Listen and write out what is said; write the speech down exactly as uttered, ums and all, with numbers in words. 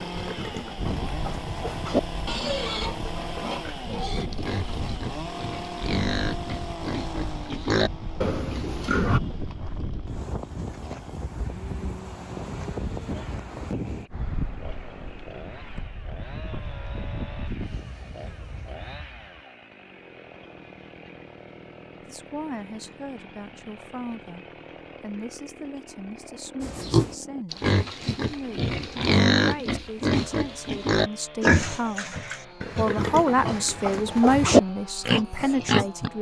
The Squire has heard about your father, and this is the letter Mister Smithers has sent. The rays beat intensely down the steep path, while the whole atmosphere was motionless and penetrated with